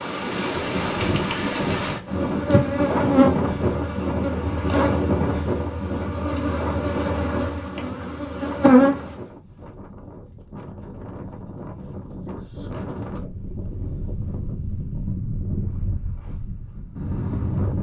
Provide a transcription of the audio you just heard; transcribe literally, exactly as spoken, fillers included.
(no speech)